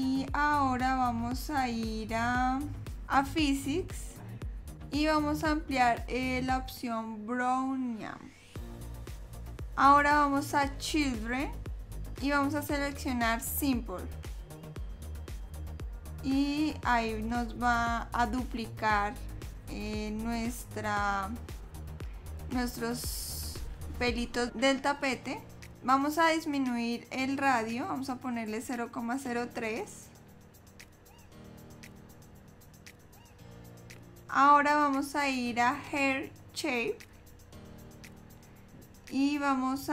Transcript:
Y ahora vamos a ir a Physics y vamos a ampliar la opción Brownian. Ahora vamos a Children y vamos a seleccionar Simple. Y ahí nos va a duplicar nuestros pelitos del tapete. Vamos a disminuir el radio, vamos a ponerle 0,03. Ahora vamos a ir a Hair Shape y vamos